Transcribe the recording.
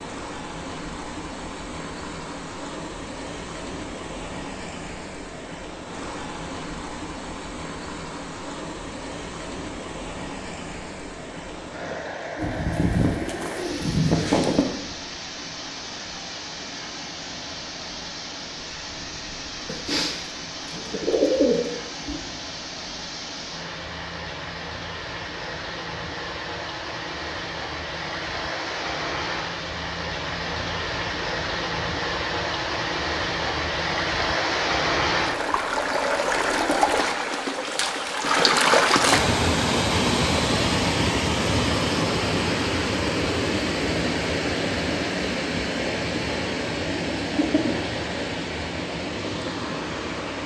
(no speech)